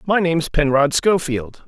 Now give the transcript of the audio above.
My name's Penrod Schofield.